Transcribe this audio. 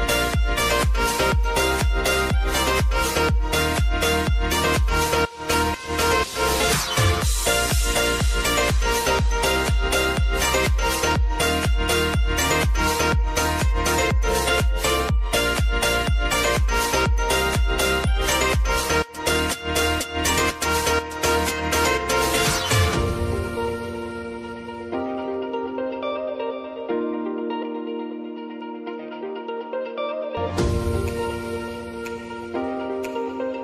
(no speech)